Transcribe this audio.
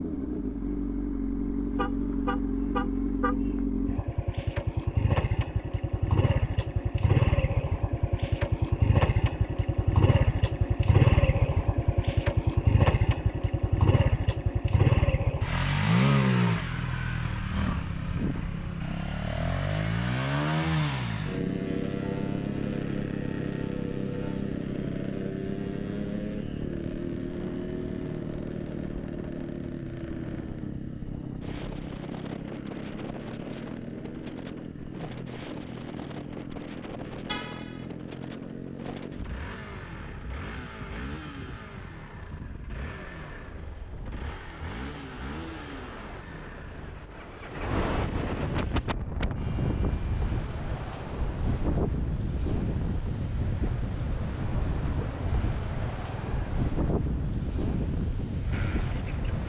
(no speech)